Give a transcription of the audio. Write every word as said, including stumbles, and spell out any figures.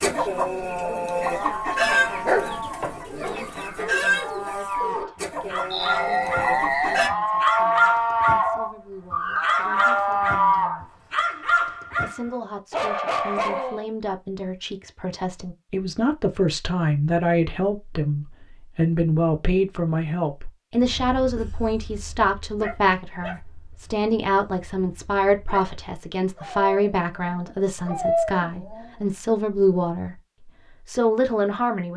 A single hot scorch of crimson flamed up into her cheeks, protesting. It was not the first time that I had helped him and been well paid for my help. In the shadows of the point he stopped to look back at her, standing out like some inspired prophetess against the fiery background of the sunset sky and silver blue water, so little in harmony with